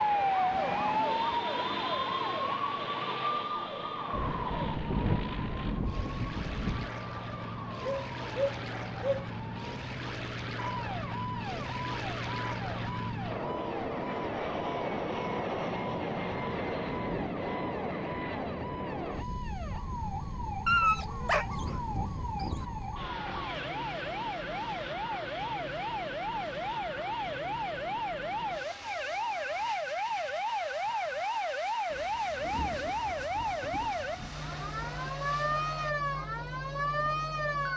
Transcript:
(no speech)